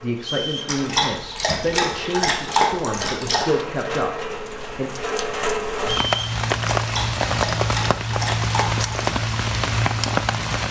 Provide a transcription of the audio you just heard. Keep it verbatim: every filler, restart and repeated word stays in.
The excitement grew intense. Fenrir changed its form, but was still kept up. And